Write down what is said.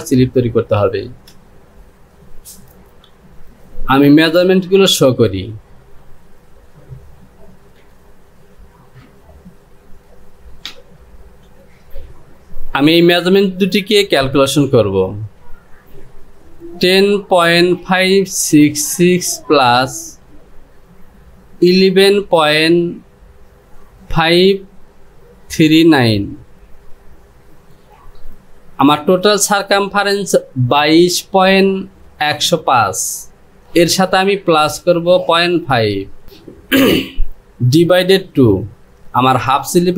Slip তৈরি করতে হবে। আমি মেজারমেন্টগুলো শো করি। আমি এই মেজারমেন্ট দুটিকে ক্যালকুলেশন করব। 10.566 প্লাস 11.539, আমার টোটাল সারকামফারেন্স 22.105, এর সাথে আমি প্লাস করব 0.5 ডিভাইডেড 2, আমার হাফ স্লিপ